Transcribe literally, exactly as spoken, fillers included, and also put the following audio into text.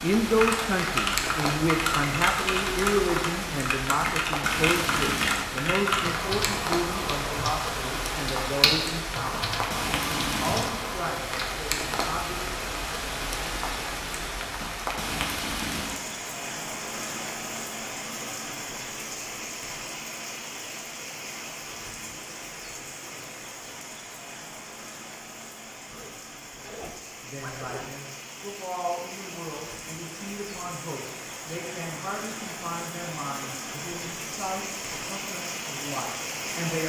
In those countries in which unhappily irreligion and democracy coexist, the most important duty of philosophers and of those in power is always right for the object. Then enlightenment over all in the world and to feed upon hope, they can hardly confine their minds to the precise circumference of life, and they